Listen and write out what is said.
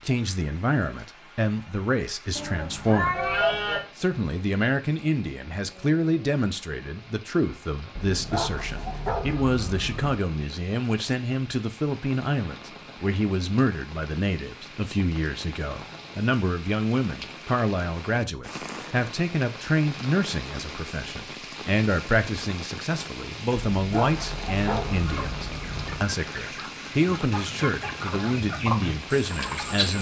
change the environment, and the race is transformed. Certainly, the American Indian has clearly demonstrated the truth of this assertion. It was the Chicago Museum which sent him to the Philippine Islands, where he was murdered by the natives a few years ago. A number of young women, Carlisle graduates, have taken up trained nursing as a profession and are practicing successfully both among whites and Indians. Massacre. He opened his church to the wounded Indian prisoners as an